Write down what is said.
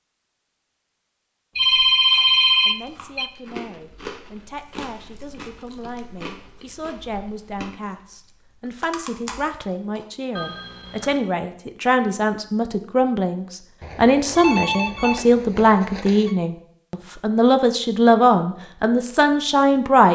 And then see after Mary, and take care she doesn't become like me." He saw Jem was downcast, and fancied his rattling might cheer him. At any rate, it drowned his aunt's muttered grumblings, and in some measure concealed the blank of the evening. And the lovers should love on, and the sun shine bright.